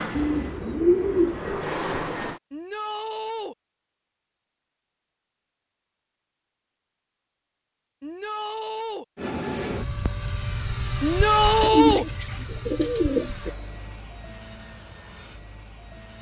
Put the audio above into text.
No! No! No!